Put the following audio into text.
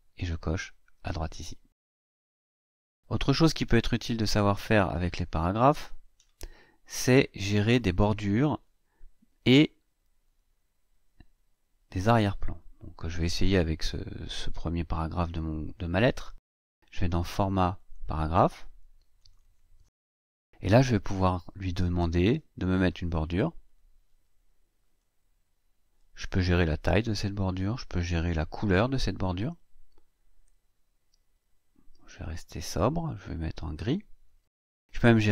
et je coche à droite ici. Autre chose qui peut être utile de savoir faire avec les paragraphes, c'est gérer des bordures et des arrière-plans. Donc je vais essayer avec ce premier paragraphe de ma lettre. Je vais dans Format, Paragraphe. Et là, je vais pouvoir lui demander de me mettre une bordure. Je peux gérer la taille de cette bordure, je peux gérer la couleur de cette bordure. Je vais rester sobre, je vais mettre en gris. Je peux même gérer